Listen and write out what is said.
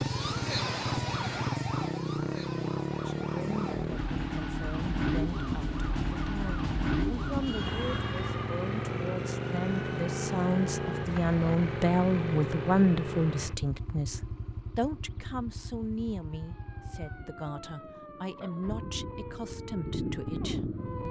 Sounds of the unknown bell with wonderful distinctness. "Don't come so near me," said the garter. "I am not accustomed to it."